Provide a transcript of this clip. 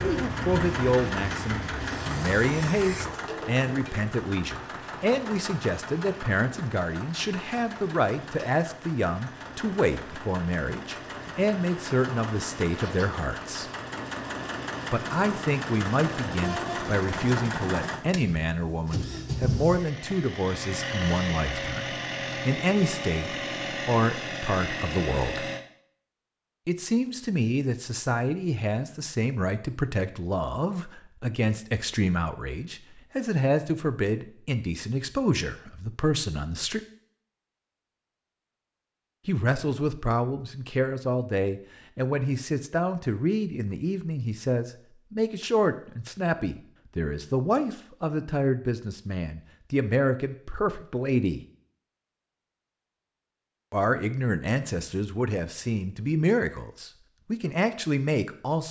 we have quoted the old maxim, marry in haste and repent at leisure. And we suggested that parents and guardians should have the right to ask the young to wait before marriage and make certain of the state of their hearts. But I think we might begin by refusing to let any man or woman have more than 2 divorces in one lifetime, in any state or part of the world. It seems to me that society has the same right to protect love against extreme outrage as it has to forbid indecent exposure of the person on the street. He wrestles with problems and cares all day, and when he sits down to read in the evening, he says, "Make it short and snappy." There is the wife of the tired businessman, the American perfect lady. Our ignorant ancestors would have seemed to be miracles. We can actually make all